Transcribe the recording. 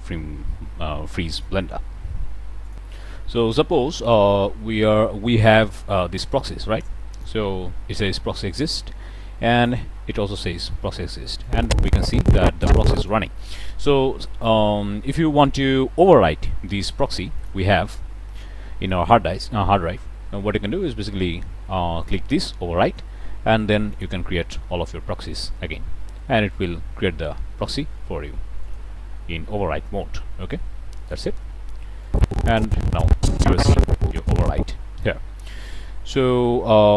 freeze Blender. So suppose we have these proxies, right? So it says proxy exist, and it also says proxy exist, and we can see that the proxy is running. So if you want to overwrite these proxy we have in our hard drive, what you can do is basically click this overwrite, and then you can create all of your proxies again, and it will create the proxy for you in overwrite mode. Okay, that's it. And now you will see your overwrite here. So